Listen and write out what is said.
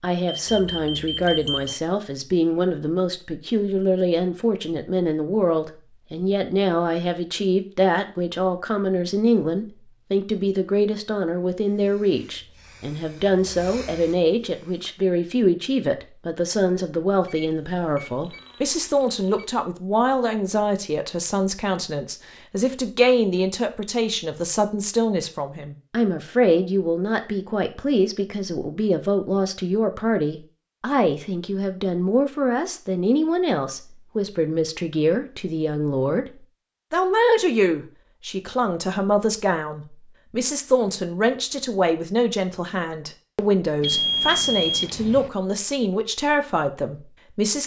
I have sometimes regarded myself as being one of the most peculiarly unfortunate men in the world, and yet now I have achieved that which all commoners in England think to be the greatest honour within their reach, and have done so at an age at which very few achieve it but the sons of the wealthy and the powerful." Mrs. Thornton looked up with wild anxiety at her son's countenance, as if to gain the interpretation of the sudden stillness from him. "I'm afraid you will not be quite pleased, because it will be a vote lost to your party. I think you have done more for us than any one else," whispered Miss Tregear to the young lord. "They'll murder you!" She clung to her mother's gown. Mrs. Thornton wrenched it away with no gentle hand. The windows, fascinated to look on the scene which terrified them. Mrs.